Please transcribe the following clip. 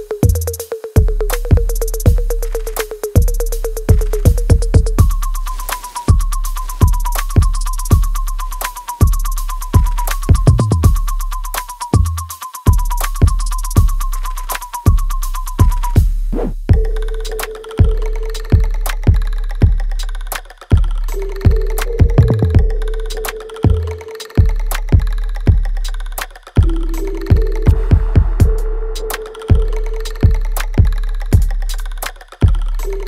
(no speech)